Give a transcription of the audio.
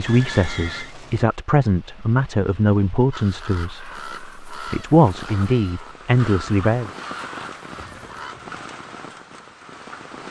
recesses is at present a matter of no importance to us. It was, indeed, endlessly varied.